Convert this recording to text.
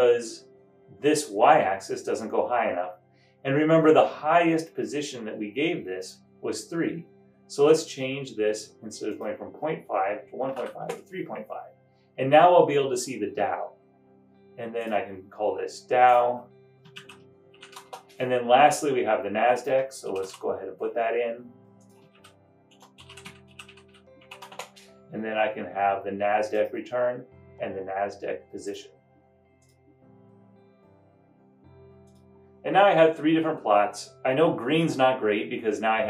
because this y-axis doesn't go high enough. And remember, the highest position that we gave this was 3. So let's change this, instead of going from 0.5 to 1.5 to 3.5. And now I'll be able to see the Dow. And then I can call this Dow. And then lastly, we have the NASDAQ. So let's go ahead and put that in. And then I can have the NASDAQ return and the NASDAQ position. And now I have 3 different plots. I know green's not great because now I have